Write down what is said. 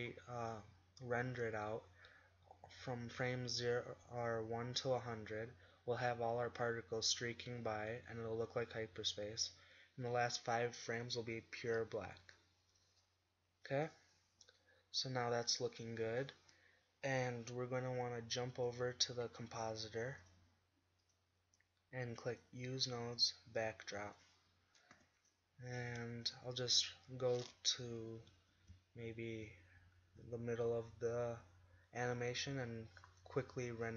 render it out from frame 0 or 1 to 100. We'll have all our particles streaking by, and it'll look like hyperspace. And the last 5 frames will be pure black. Okay? So now that's looking good. And we're going to want to jump over to the compositor and click Use Nodes Backdrop. And I'll just go to maybe the middle of the animation and quickly render